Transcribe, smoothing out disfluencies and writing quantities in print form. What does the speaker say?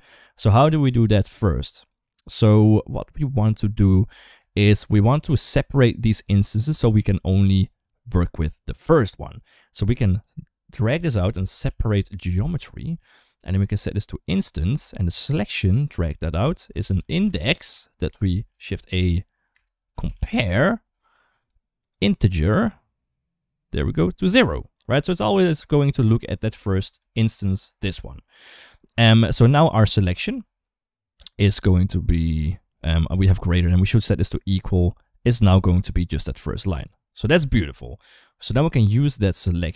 So how do we do that first? So what we want to do is we want to separate these instances so we can only work with the first one. So we can drag this out and separate geometry, and then we can set this to instance, and the selection, drag that out, is an index that we shift A, compare, integer, there we go, to 0, right? So it's always going to look at that first instance, this one. So now our selection is going to be, we have greater, and we should set this to equal, is now going to be just that first line. So that's beautiful. So now we can use that selection